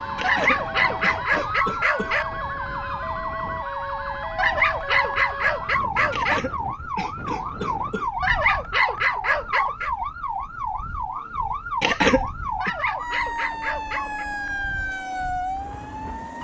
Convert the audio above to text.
(no speech)